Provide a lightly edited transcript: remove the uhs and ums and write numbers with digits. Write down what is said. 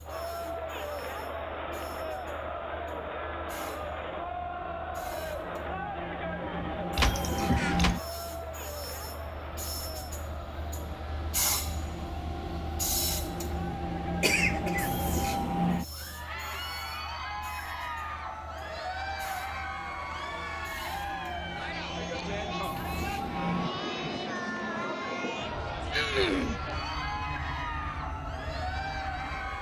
(no speech)